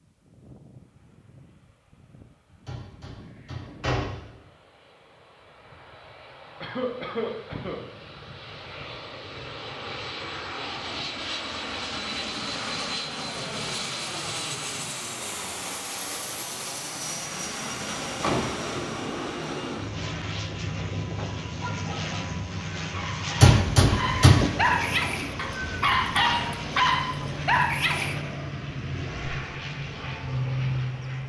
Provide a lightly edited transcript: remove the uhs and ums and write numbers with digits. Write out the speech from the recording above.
(no speech)